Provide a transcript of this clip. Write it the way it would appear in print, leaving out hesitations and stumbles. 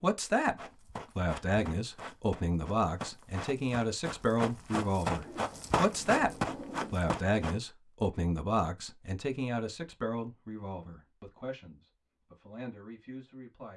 "What's that?" laughed Agnes, opening the box and taking out a 6-barreled revolver. "What's that?" laughed Agnes, opening the box and taking out a 6-barreled revolver with questions, but Falander refused to reply.